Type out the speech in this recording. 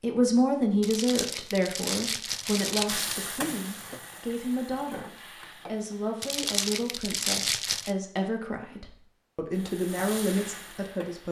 It was more than he deserved, therefore, when at last the queen gave him a daughter, as lovely a little princess as ever cried. Into the narrow limits of her disposal.